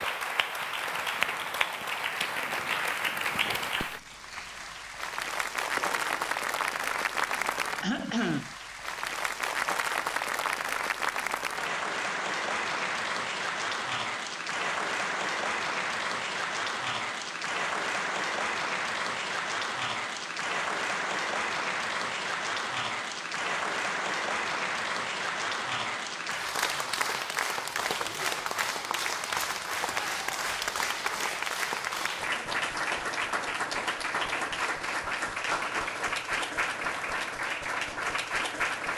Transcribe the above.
(no speech)